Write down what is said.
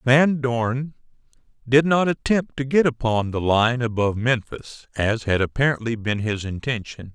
Van Dorn did not attempt to get upon the line above Memphis, as had apparently been his intention.